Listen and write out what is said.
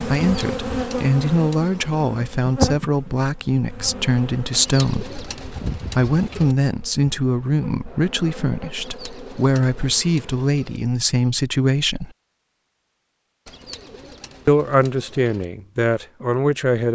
I entered, and in a large hall I found several black eunuchs turned into stone. I went from thence into a room richly furnished, where I perceived a lady in the same situation. Your understanding, that on which I had